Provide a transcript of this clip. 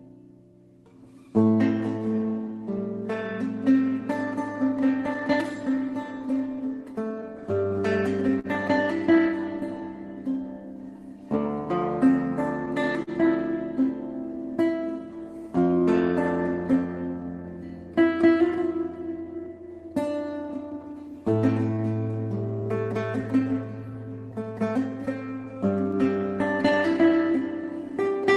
(no speech)